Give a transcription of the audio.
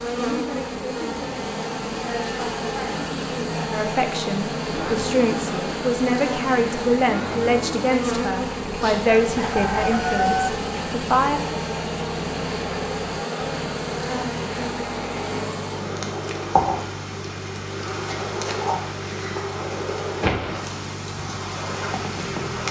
Her affection for Struensee was never carried to the length alleged against her by those who feared her influence. The fire